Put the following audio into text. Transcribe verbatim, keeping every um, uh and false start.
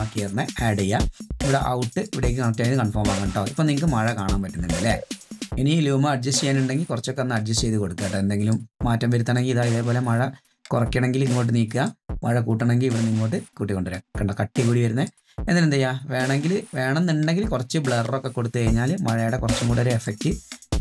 കയറിനെ add ചെയ്യുക. ഇവിടെ out ഇവിടേക്ക് കണക്ട് ചെയ്ത് കൺഫേം ആകാം കേട്ടോ. ഇപ്പോൾ നിങ്ങൾക്ക് മഴ കാണാൻ പറ്റുന്നുണ്ട് അല്ലേ. ഇനി ലൂമ അഡ്ജസ്റ്റ് ചെയ്യാനുണ്ടെങ്കിൽ കുറച്ചൊക്കെ ഒന്ന് അഡ്ജസ്റ്റ് ചെയ്ത് കൊടുക്കുക കേട്ടോ. എന്തെങ്കിലും മാറ്റം വരുത്തണമെങ്കിൽ ഇതാ ഇതേപോലെ മഴ കുറയ്ക്കണമെങ്കിൽ ഇങ്ങോട്ട് നീക്കുക, മഴ കൂട്ടണമെങ്കിൽ ഇവിടെ നിന്ന് ഇങ്ങോട്ട് കൂട്ടിക്കൊണ്ടുവരാം. കണ്ടോ കട്ടി കൂടി വരുന്നത്. എന്നിട്ട് എന്ത് ചെയ്യുക, വേണമെങ്കിൽ വേണമെന്നുണ്ടെങ്കിൽ കുറച്ച് ബ്ലറൊക്കെ കൊടുത്തു കഴിഞ്ഞാൽ മഴയുടെ കുറച്ചും കൂടെ ഒരു എഫക്റ്റ്